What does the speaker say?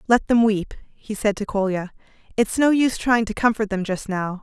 "Let them weep," he said to Kolya. "It's no use trying to comfort them just now.